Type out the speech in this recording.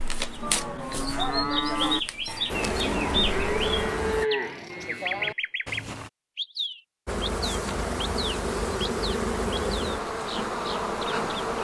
(no speech)